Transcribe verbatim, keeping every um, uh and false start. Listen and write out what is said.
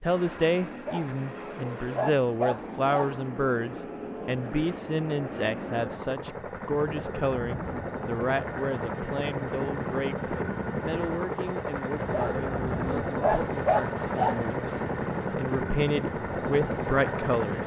Till this day, even in Brazil, where the flowers and birds and beasts and insects have such gorgeous coloring, the rat wears a plain dull gray coat. Metalworking and wood carving were the most important arts in the years, and were painted with bright colors.